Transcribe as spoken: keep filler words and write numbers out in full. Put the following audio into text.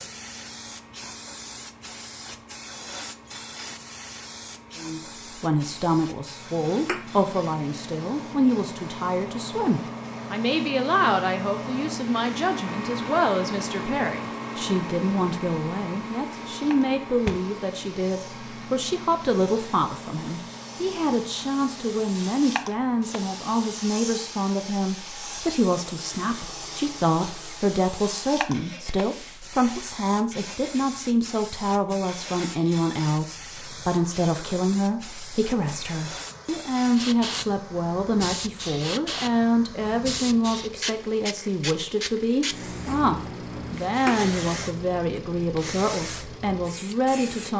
When his stomach was full, or for lying still when he was too tired to swim. I may be allowed, I hope, the use of my judgment as well as Mister Perry. She didn't want to go away, yet she made believe that she did, for she hopped a little farther from him. He had a chance to win many friends and have all his neighbors fond of him, but he was too snappy. She thought her death was certain. Still, from his hands it did not seem so terrible as from anyone else. But instead of killing her, he caressed her. And he had slept well the night before, and everything was exactly as he wished it to be. Ah, then he was the very agreeable turtle, and was ready to talk